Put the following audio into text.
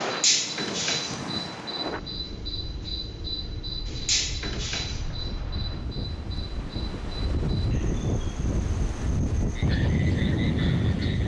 (no speech)